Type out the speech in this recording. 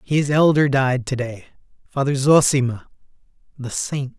His elder died today, Father Zosima, the saint.